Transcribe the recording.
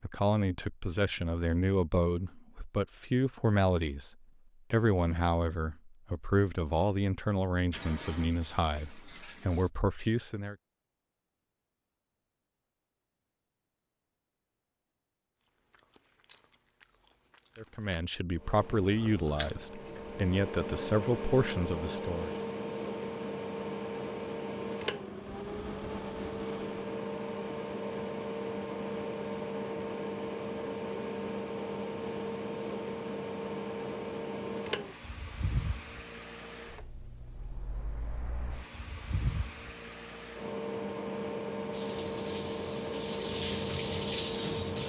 the colony took possession of their new abode with but few formalities. Everyone, however, approved of all the internal arrangements of Nina's hive, and were profuse in their command should be properly utilized, and yet that the several portions of the stores